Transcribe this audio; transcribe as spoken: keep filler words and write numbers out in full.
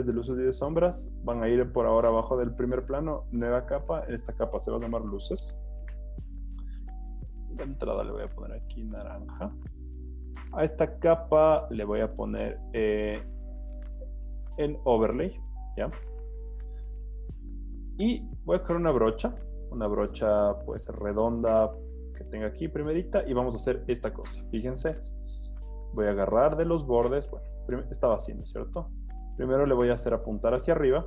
de luces y de sombras van a ir por ahora abajo del primer plano, nueva capa. Esta capa se va a llamar luces. De entrada le voy a poner aquí naranja. A esta capa le voy a poner eh, en overlay, ¿ya? Y voy a crear una brocha. Una brocha puede ser redonda que tenga aquí primerita y vamos a hacer esta cosa. Fíjense, voy a agarrar de los bordes. Bueno, estaba así, ¿no es cierto? Primero le voy a hacer apuntar hacia arriba.